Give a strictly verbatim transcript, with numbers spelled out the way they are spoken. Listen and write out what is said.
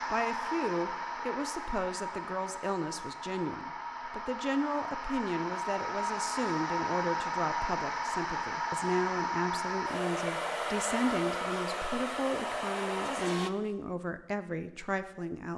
By a few, it was supposed that the girl's illness was genuine, but the general opinion was that it was assumed in order to draw public sympathy. It's now an absolute means of descending to the most pitiful economy and moaning over every trifling outlay.